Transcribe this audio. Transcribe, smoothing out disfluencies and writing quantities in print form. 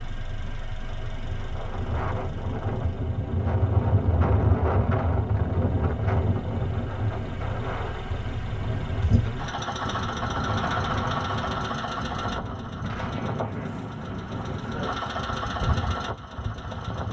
(no speech)